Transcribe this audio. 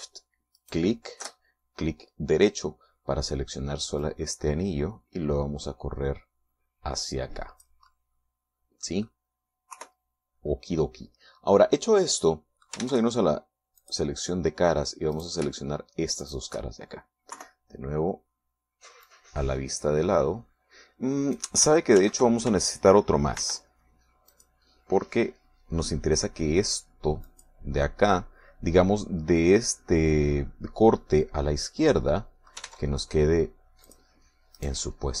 clic derecho para seleccionar solo este anillo y lo vamos a correr hacia acá. ¿Sí? Okidoki. Ahora, hecho esto, vamos a irnos a la selección de caras y vamos a seleccionar estas dos caras de acá. De nuevo, a la vista de lado. Sabe que de hecho vamos a necesitar otro más. Porque nos interesa que esto de acá, digamos de este corte a la izquierda, que nos quede en su puesto.